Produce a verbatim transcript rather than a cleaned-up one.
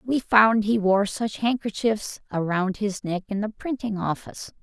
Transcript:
We found he wore such handkerchiefs around his neck in the printing office.